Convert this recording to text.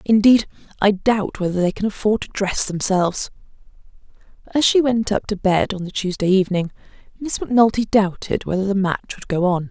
Indeed, I doubt whether they can afford to dress themselves." As she went up to bed on the Tuesday evening, Miss Macnulty doubted whether the match would go on.